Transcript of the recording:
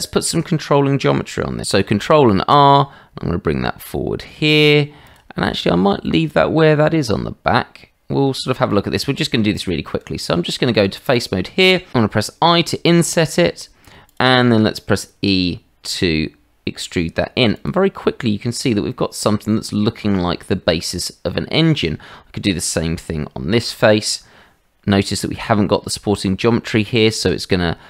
Let's put some controlling geometry on this. So Control and R, I'm going to bring that forward here. And actually I might leave that where that is on the back. We'll sort of have a look at this. We're just going to do this really quickly. So I'm just going to go to face mode here. I'm going to press I to inset it. And then let's press E to extrude that in. And very quickly you can see that we've got something that's looking like the basis of an engine. I could do the same thing on this face. Notice that we haven't got the supporting geometry here, so it's going to